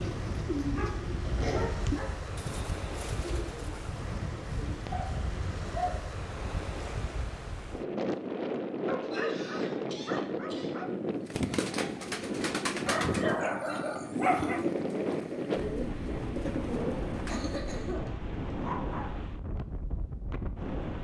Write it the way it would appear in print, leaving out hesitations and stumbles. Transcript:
(no speech)